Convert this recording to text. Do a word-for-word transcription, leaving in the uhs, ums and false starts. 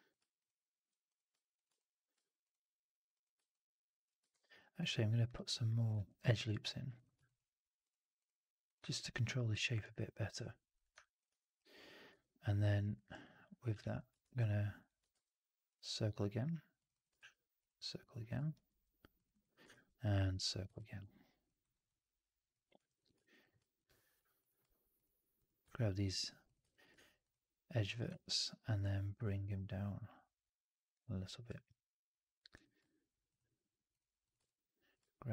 Actually, I'm going to put some more edge loops in, just to control the shape a bit better. And then with that, I'm going to circle again, circle again, and circle again. Grab these edge verts and then bring them down a little bit.